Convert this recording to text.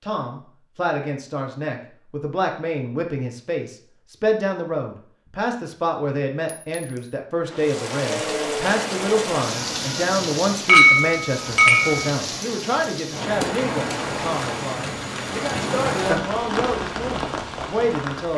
Tom, flat against Star's neck, with the black mane whipping his face, sped down the road, past the spot where they had met Andrews that first day of the raid, past the little blind, and down the one street of Manchester at a full count. We were trying to get to Chattanooga, Tom replied. We got started on the wrong road this morning. Waited until